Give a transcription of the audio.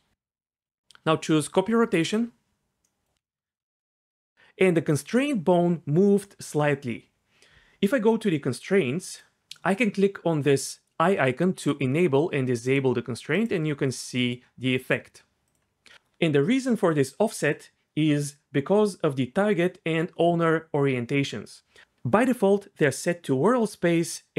Now choose copy rotation. And the constraint bone moved slightly. If I go to the constraints, I can click on this eye icon to enable and disable the constraint, and you can see the effect. And the reason for this offset is because of the target and owner orientations. By default, they're set to world space